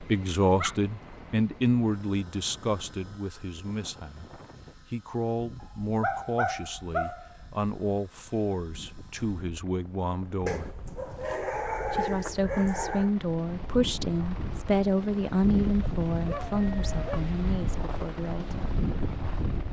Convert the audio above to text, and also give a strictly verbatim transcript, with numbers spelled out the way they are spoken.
Exhausted and inwardly disgusted with his mishap, he crawled more cautiously on all fours to his wigwam door. She thrust open the swing door, pushed in, sped over the uneven floor, and flung herself on her knees before the altar.